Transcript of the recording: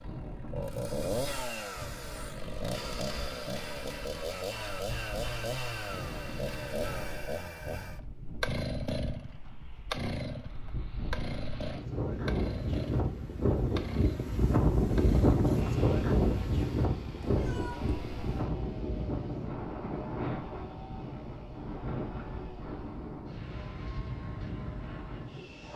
(no speech)